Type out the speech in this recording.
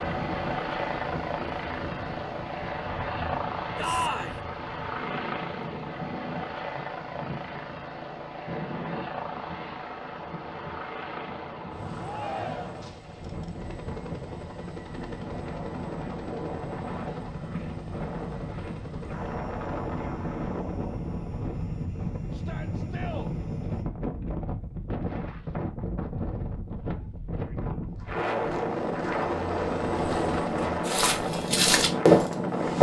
(no speech)